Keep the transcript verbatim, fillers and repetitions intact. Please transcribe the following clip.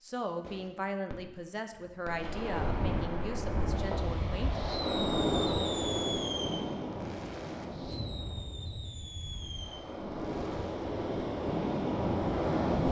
So, being violently possessed with her idea of making use of this gentle acquaintance.